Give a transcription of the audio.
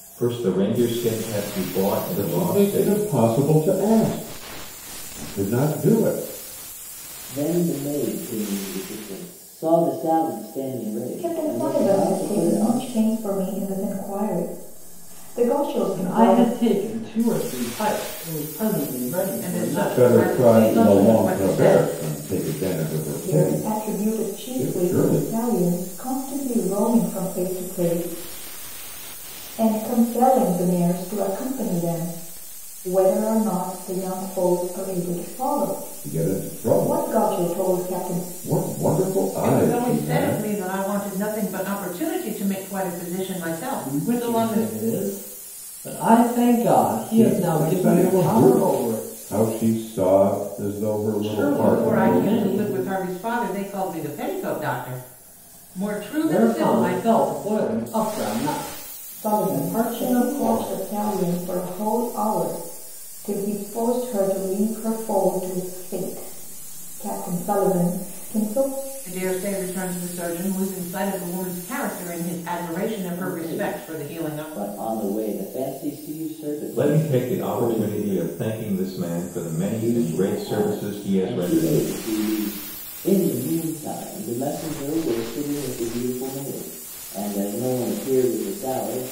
First, the reindeer skins have to be bought and lost. It's impossible to ask. Do not do it. Then the maid came into the kitchen, saw the salad standing ready. Captain Sullivan has taken much pains for me in this inquiry. The Gauchos can I had taken 2 or 3 bites and was presently ready. And it's better try in a long comparison and take advantage of her pain. It is attributed chiefly to Italians constantly roaming from place to place and compelling the mares to accompany them, whether or not the young folks are able to follow. To get into trouble. What Gaucho told Captain? What wonderful eyes. It was always said of me that I wanted nothing but opportunity to make quite a physician myself. Which one it is? But I thank God he has now given me power over it. How she sobbed as though her little heart. Before I came to live with Harvey's father, they called me the petticoat doctor. More true than civil. I felt boiling up round nuts. Sullivan marching across the stallion for a whole hour, till he forced her to leave her foal to its fate. Captain Sullivan can so... I dare say returned to the surgeon, losing sight of the woman's character in his admiration of her respect for the healing of... But on the way, the fancy Steve servant... Let me take the opportunity of thanking this man for the many and great services he has rendered me. In the meantime, the messenger was sitting with the beautiful maid, and as no one appeared with the salad,